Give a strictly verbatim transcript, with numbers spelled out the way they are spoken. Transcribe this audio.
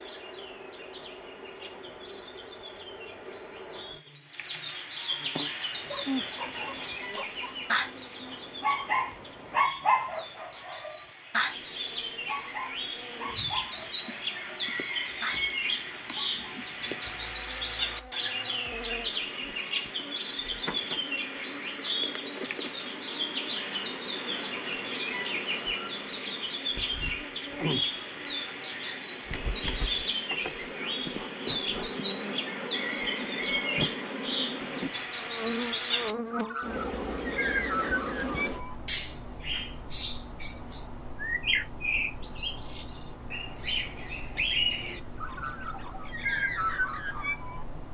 (no speech)